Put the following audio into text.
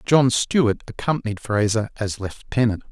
John Stewart accompanied Fraser as lieutenant.